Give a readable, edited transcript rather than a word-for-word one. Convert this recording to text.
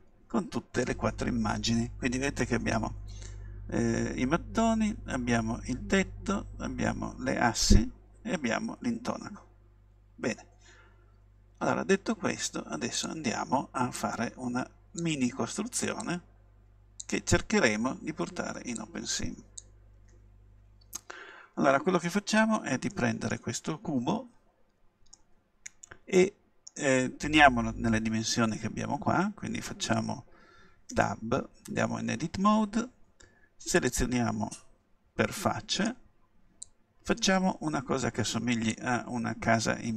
con tutte le 4 immagini. Quindi vedete che abbiamo i mattoni, abbiamo il tetto, abbiamo le assi e abbiamo l'intonaco. Bene, allora detto questo, adesso andiamo a fare una mini costruzione che cercheremo di portare in OpenSim. Allora quello che facciamo è di prendere questo cubo e teniamolo nelle dimensioni che abbiamo qua, quindi facciamo tab, andiamo in edit mode, selezioniamo per facce, facciamo una cosa che assomigli a una casa in